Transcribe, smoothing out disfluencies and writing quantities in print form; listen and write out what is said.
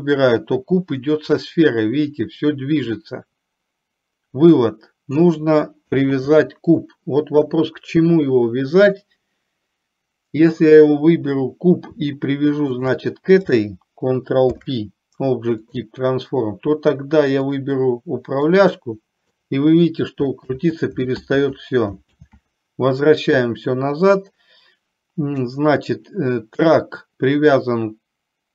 убираю, то куб идет со сферой. Видите, все движется. Вывод. Нужно привязать куб. Вот вопрос, к чему его вязать. Если я его выберу куб и привяжу, значит, к этой Ctrl-P, Object Type Transform, то тогда я выберу управляшку. И вы видите, что крутиться перестает все. Возвращаем все назад. Значит, трак привязан